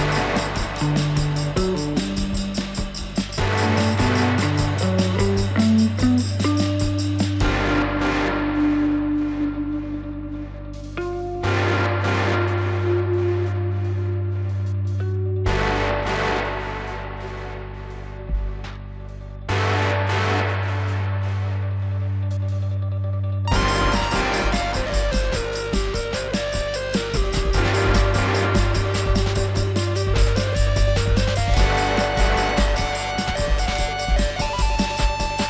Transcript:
(no speech)